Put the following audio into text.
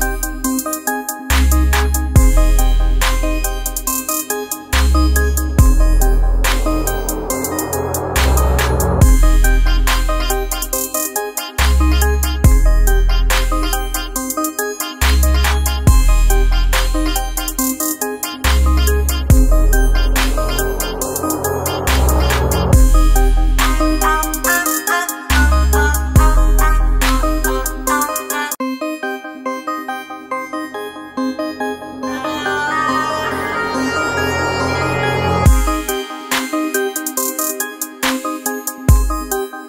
(no speech)